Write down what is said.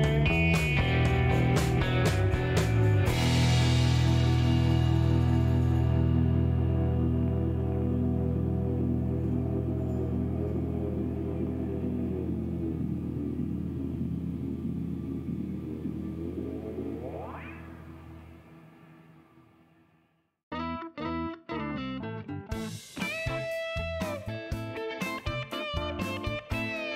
(no speech)